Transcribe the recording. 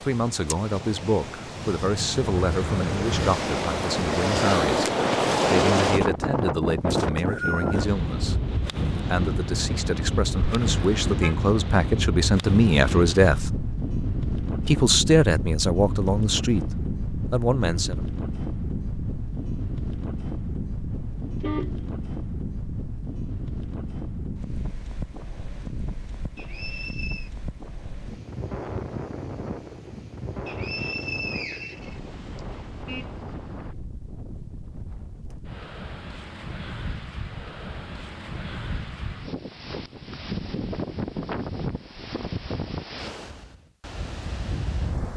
3 months ago I got this book, with a very civil letter from an English doctor practicing in Buenos Aires, stating that he had attended the late Mr. Merrick during his illness, and that the deceased had expressed an earnest wish that the enclosed packet should be sent to me after his death. People stared at me as I walked along the street, and one man said,